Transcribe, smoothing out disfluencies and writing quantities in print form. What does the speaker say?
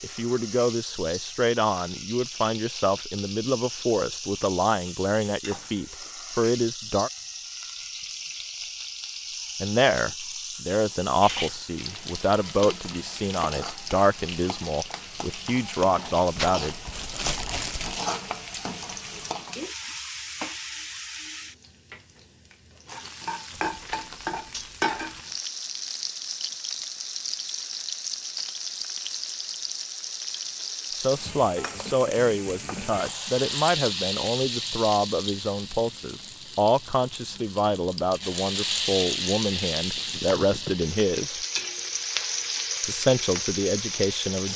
If you were to go this way, straight on, you would find yourself in the middle of a forest with a lion glaring at your feet, for it is dark. And there is an awful sea, without a boat to be seen on it, dark and dismal, with huge rocks all about it. So slight, so airy was the touch, that it might have been only the throb of his own pulses, all consciously vital about the wonderful woman hand that rested in his, essential to the education of a